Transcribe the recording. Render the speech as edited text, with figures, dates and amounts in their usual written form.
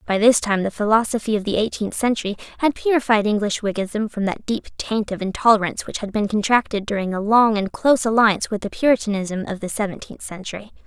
By this time, the philosophy of the 18th century had purified English Whiggism from that deep taint of intolerance which had been contracted during a long and close alliance with the Puritanism of the 17th century.